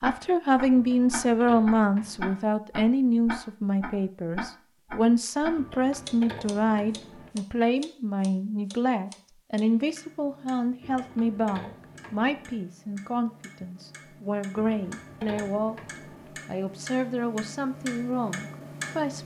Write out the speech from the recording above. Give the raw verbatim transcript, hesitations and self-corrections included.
After having been several months without any news of my papers, when Sam pressed me to write and blame my neglect, an invisible hand held me back. My peace and confidence were great. When I walked, I observed there was something wrong. If I